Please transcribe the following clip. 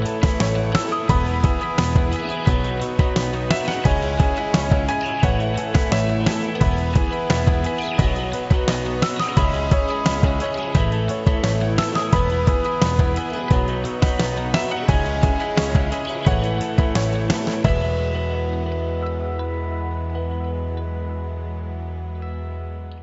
(no speech)